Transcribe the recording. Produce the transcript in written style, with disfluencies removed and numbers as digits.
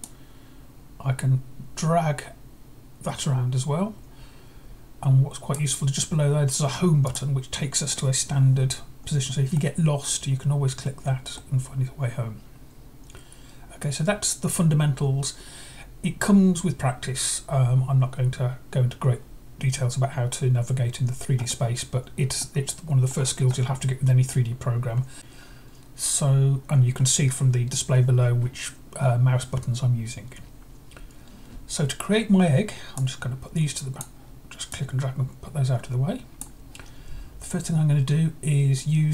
I can drag that around as well. And what's quite useful, just below there, there's a home button which takes us to a standard position. So if you get lost, you can always click that and find your way home. Okay, so that's the fundamentals. It comes with practice. I'm not going to go into great details about how to navigate in the 3D space, but it's one of the first skills you'll have to get with any 3D program. So, and you can see from the display below which mouse buttons I'm using. So to create my egg, I'm just going to put these to the back. Just click and drag and put those out of the way. The first thing I'm going to do is use